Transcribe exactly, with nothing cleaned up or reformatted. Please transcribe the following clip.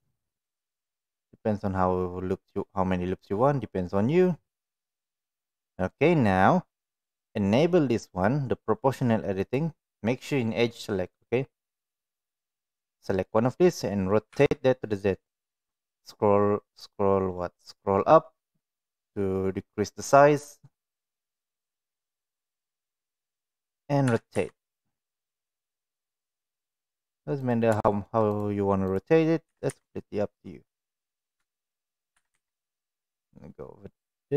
Depends on how loops you, how many loops you want, depends on you. Okay, now enable this one, the proportional editing. Make sure in edge select, okay? Select one of these and rotate that to the Z. Scroll, scroll what? Scroll up to decrease the size. And rotate. Doesn't matter how, how you want to rotate it. That's completely up to you. Let me go over